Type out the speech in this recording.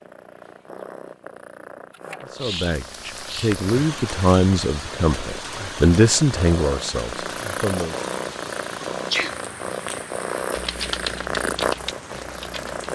So baggage, take leave the times of the company, then disentangle ourselves from the